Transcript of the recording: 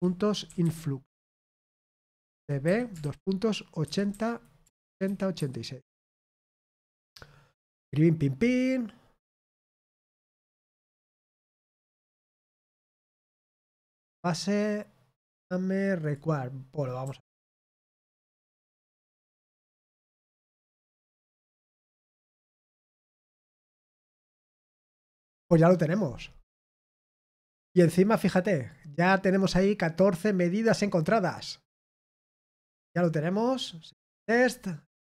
influx. DB, 2.80, 86. Pim, pim, pim. Base, dame require. Bueno, vamos a ver. Pues ya lo tenemos. Y encima, fíjate, ya tenemos ahí 14 medidas encontradas. Ya lo tenemos. Test.